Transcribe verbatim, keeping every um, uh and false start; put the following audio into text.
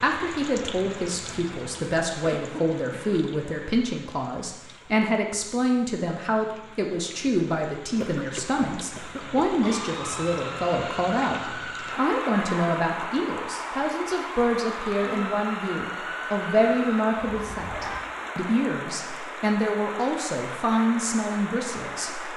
After he had told his pupils the best way to hold their food with their pinching claws, and had explained to them how it was chewed by the teeth in their stomachs, one mischievous little fellow called out, "I want to know about eagles." Thousands of birds appeared in one view, a very remarkable sight. The ears, and there were also fine-smelling bristles,